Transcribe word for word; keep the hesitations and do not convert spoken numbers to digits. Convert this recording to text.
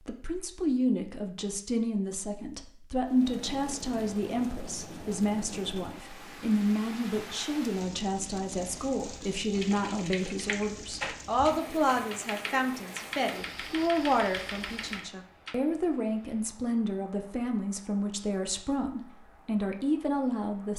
The principal eunuch of Justinian the Second threatened to chastise the empress, his master's wife, in the manner that children are chastised at school if she did not obey his orders. All the plazas have fountains fed with pure water from Pichincha. Bear the rank and splendor of the families from which they are sprung, and are even allowed the